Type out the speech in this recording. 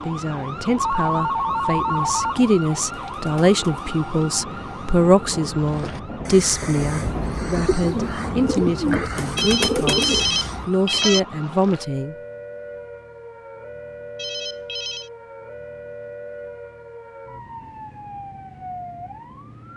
These are intense pallor, faintness, giddiness, dilation of pupils, paroxysmal dyspnea, rapid, intermittent and weak pulse, nausea and vomiting.